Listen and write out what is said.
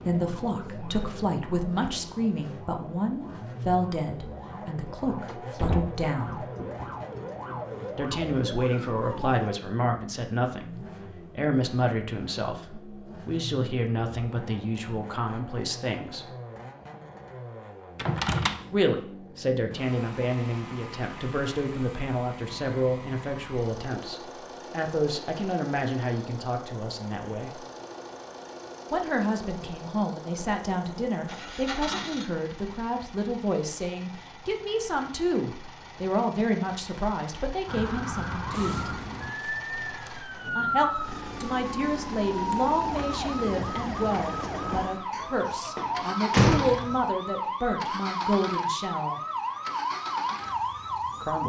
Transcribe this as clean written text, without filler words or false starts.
Then the flock took flight with much screaming, but one fell dead, and the cloak fluttered down. D'Artagnan was waiting for a reply to his remark and said nothing. Aramis muttered to himself, "We shall hear nothing but the usual commonplace things." "Really," said D'Artagnan, abandoning the attempt to burst open the panel after several ineffectual attempts. "Athos, I cannot imagine how you can talk to us in that way." When her husband came home and they sat down to dinner, they presently heard the crab's little voice saying, "Give me some too." They were all very much surprised, but they gave him something too. "A health to my dearest lady, long may she live and well, but a curse on the cruel mother that burnt my golden shell."